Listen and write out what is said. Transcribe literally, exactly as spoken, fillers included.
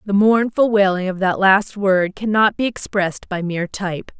The mournful wailing of that last word cannot be expressed by mere type.